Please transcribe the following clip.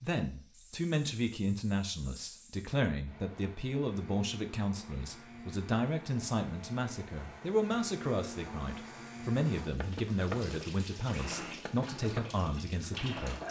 Then, two Mensheviki internationalists declaring that the appeal of the Bolshevik councillors was a direct incitement to massacre. "They will massacre us," they cried, for many of them had given their word at the Winter Palace not to take up arms against the people.